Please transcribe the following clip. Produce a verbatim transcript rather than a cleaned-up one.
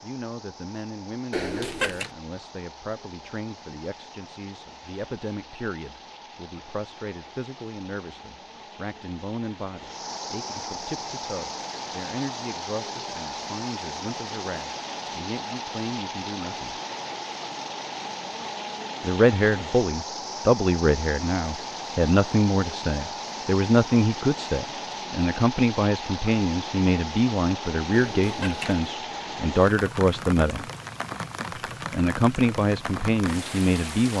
You know that the men and women in your care, unless they have properly trained for the exigencies of the epidemic period, will be prostrated physically and nervously, racked in bone and body, aching from tip to toe, their energy exhausted and their spines as limp as a rag, and yet you claim you can do nothing. The red-haired bully, doubly red-haired now, had nothing more to say. There was nothing he could say, and accompanied by his companions, he made a beeline for the rear gate in the fence and darted across the meadow. And accompanied by his companions, he made a beeline